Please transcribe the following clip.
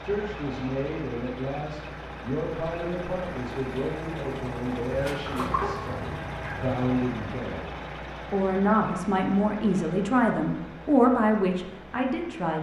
Church was made, and at last your part of the apartments were broken open, and there she is, bound in prayer. Or a novice might more easily try them, or by which I did try